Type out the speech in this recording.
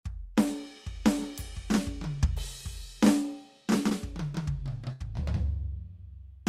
(no speech)